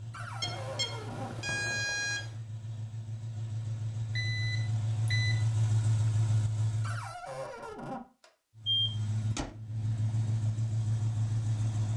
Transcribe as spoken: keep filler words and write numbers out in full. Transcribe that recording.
(no speech)